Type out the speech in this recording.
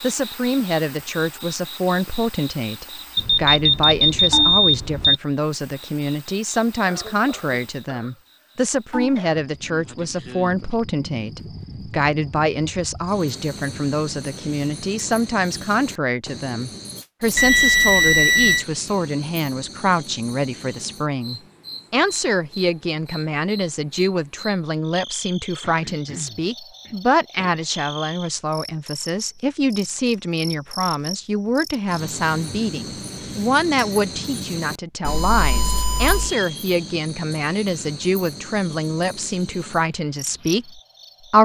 The supreme head of the church was a foreign potentate, guided by interests always different from those of the community, sometimes contrary to them. The supreme head of the church was a foreign potentate, guided by interests always different from those of the community, sometimes contrary to them. Her senses told her that each, with sword in hand, was crouching, ready for the spring. "Answer," he again commanded, as the Jew with trembling lips seemed too frightened to speak. "But," added Chauvelin with slow emphasis, "if you deceived me in your promise, you were to have a sound beating, one that would teach you not to tell lies." "Answer," he again commanded, as the Jew with trembling lips seemed too frightened to speak.